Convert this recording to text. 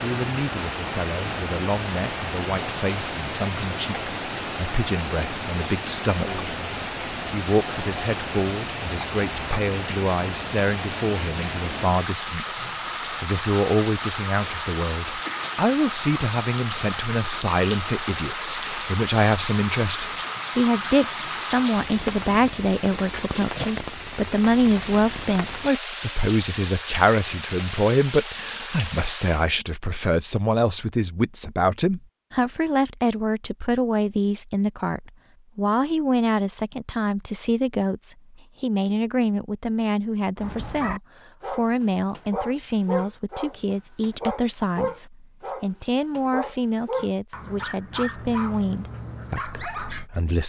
He was a meagre little fellow, with a long neck and a white face and sunken cheeks, a pigeon breast and a big stomach. He walked with his head forward and his great pale blue eyes staring before him into the far distance, as if he were always looking out of the world. "I will see to having him sent to an asylum for idiots, in which I have some interest." "He has dipped somewhat into the bag today," Edward said hopefully, "but the money is well spent." "I suppose it is a charity to employ him, but I must say I should have preferred someone else with his wits about him." Humphrey left Edward to put away these in the cart. While he went out a second time to see the goats, he made an agreement with the man who had them for sale, for a male and 3 females with 2 kids each at their sides, and 10 more female kids which had just been weaned. "And listen,"